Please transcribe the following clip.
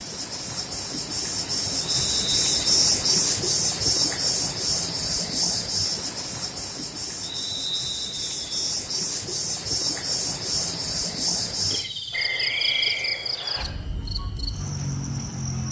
(no speech)